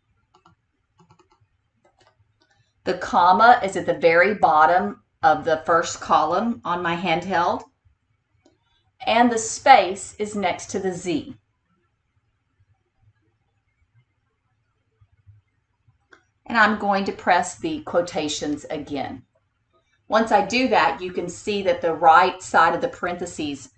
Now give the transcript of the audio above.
The comma is at the very bottom of the first column on my handheld, and the space is next to the Z. And I'm going to press the quotations again. Once I do that, you can see that the right side of the parentheses